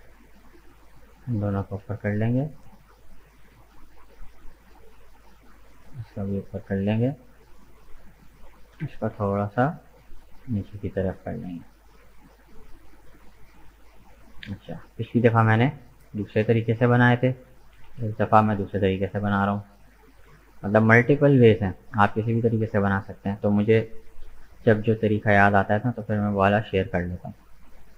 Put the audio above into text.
इन दोनों को ऊपर कर लेंगे, इसका भी ऊपर कर लेंगे, इसका थोड़ा सा नीचे की तरफ कर लेंगे। अच्छा, पिछली दफ़ा मैंने दूसरे तरीके से बनाए थे, इस दफ़ा मैं दूसरे तरीके से बना रहा हूँ। मतलब मल्टीपल वेज हैं, आप किसी भी तरीके से बना सकते हैं। तो मुझे जब जो तरीका याद आता है ना तो फिर मैं वो वाला शेयर कर लेता हूँ।